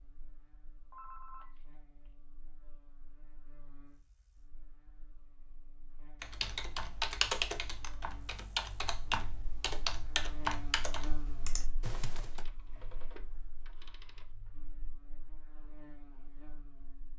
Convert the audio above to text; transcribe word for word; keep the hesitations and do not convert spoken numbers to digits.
(no speech)